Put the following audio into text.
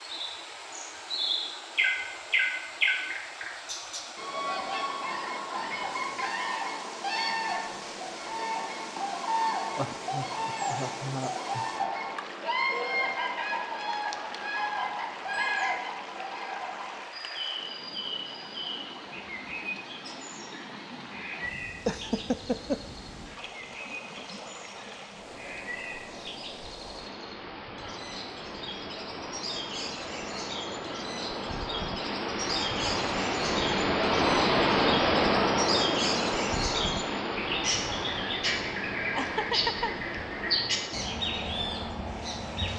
(no speech)